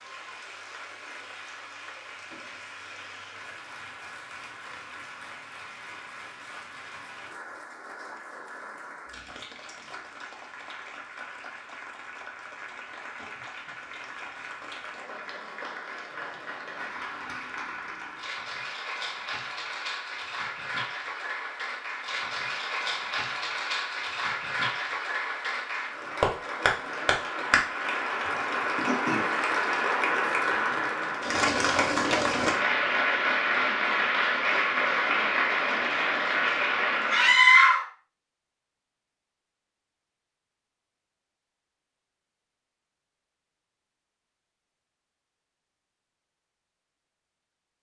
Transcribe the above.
(no speech)